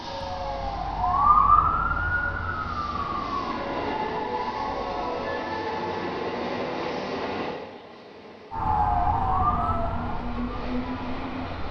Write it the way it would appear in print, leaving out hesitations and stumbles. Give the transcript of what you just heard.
(no speech)